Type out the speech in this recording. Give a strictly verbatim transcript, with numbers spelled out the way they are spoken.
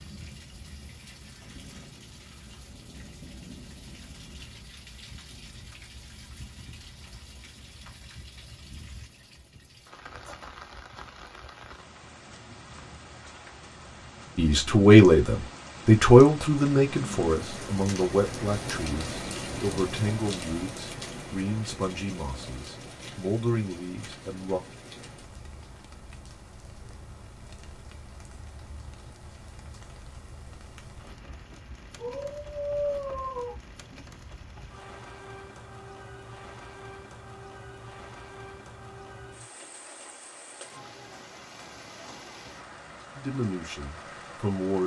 These to waylay them. They toiled through the naked forest, among the wet black trees, over tangled roots, green spongy mosses, moldering leaves, and rock. Diminution from war.